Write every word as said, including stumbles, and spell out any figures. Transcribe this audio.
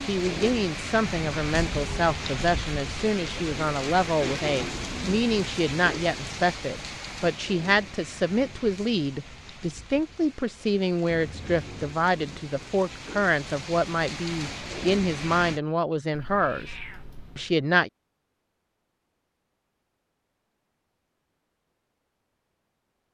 She regained something of her mental self-possession as soon as she was on a level with Ace, meaning she had not yet inspected, but she had to submit to his lead, distinctly perceiving where its drift divided to the forked currents of what might be in his mind and what was in hers. She had not